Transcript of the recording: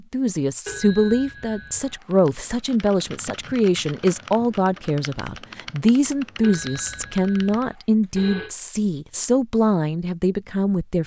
enthusiasts who believe that such growth, such embellishment, such creation is all God cares about. These enthusiasts cannot indeed see, so blind have they become with their